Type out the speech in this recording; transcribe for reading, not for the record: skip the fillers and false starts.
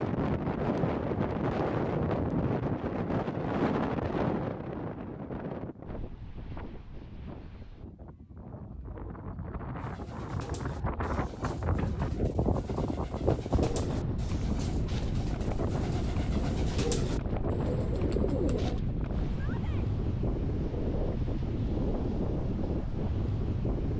(no speech)